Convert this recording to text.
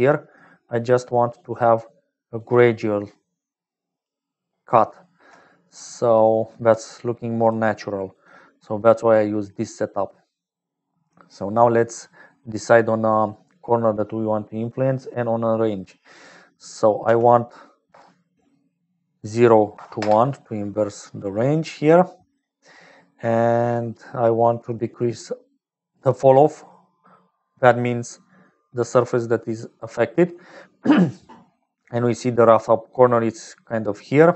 Here I just want to have a gradual cut, so that's looking more natural. So that's why I use this setup. So now let's decide on a corner that we want to influence and on a range. So I want 0 to 1 to inverse the range here, and I want to decrease the fall off. That means the surface that is affected. And we see the rough up corner is kind of here.